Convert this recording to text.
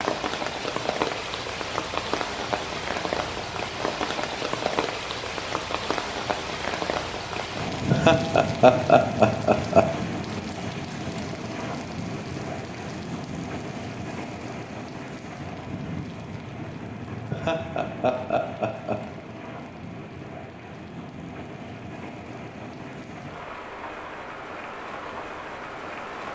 (no speech)